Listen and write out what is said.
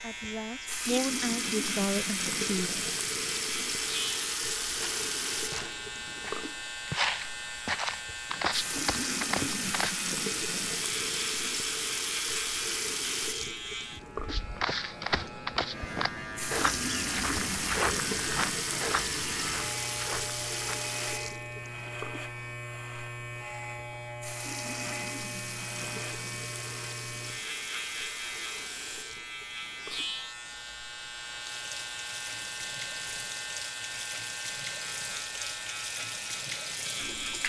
At last, worn out with sorrow and fatigue,